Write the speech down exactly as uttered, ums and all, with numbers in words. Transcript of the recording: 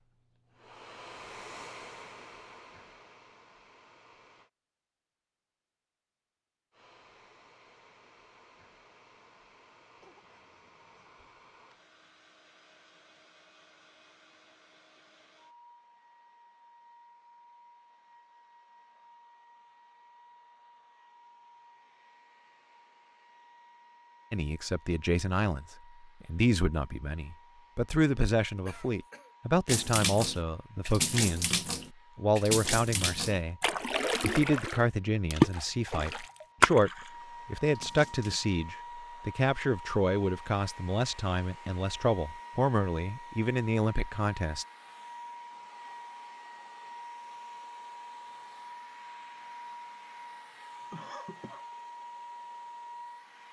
Any except the adjacent islands, and these would not be many, but through the possession of a fleet. About this time also, the Phocians, while they were founding Marseille, defeated the Carthaginians in a sea fight. In short, if they had stuck to the siege, the capture of Troy would have cost them less time and less trouble. Formerly, even in the Olympic contest,